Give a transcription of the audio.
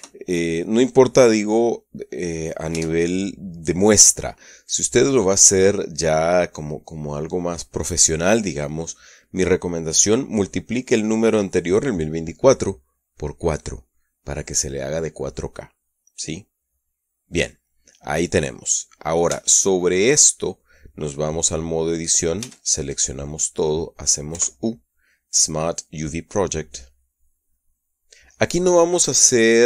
no importa, digo, a nivel de muestra. Si usted lo va a hacer ya como algo más profesional, digamos, mi recomendación, multiplique el número anterior, el 1024, por 4, para que se le haga de 4K, ¿sí? Bien, ahí tenemos. Ahora, sobre esto, nos vamos al modo edición, seleccionamos todo, hacemos U, Smart UV Project. Aquí no vamos a hacer